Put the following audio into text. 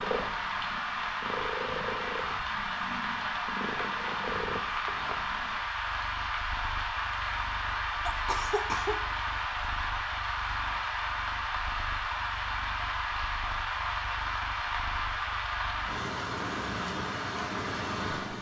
(no speech)